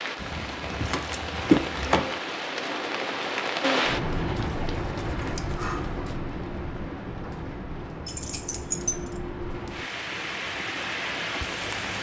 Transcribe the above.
(no speech)